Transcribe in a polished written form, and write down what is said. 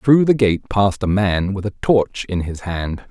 Through the gate passed a man with a torch in his hand.